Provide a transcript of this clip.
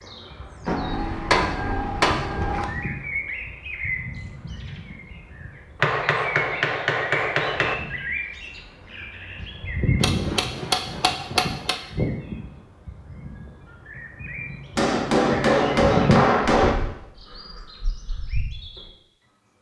(no speech)